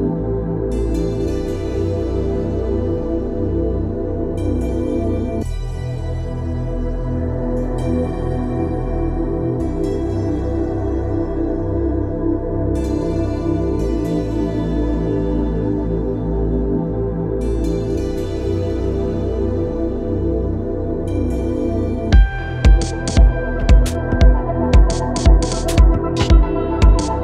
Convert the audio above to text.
(no speech)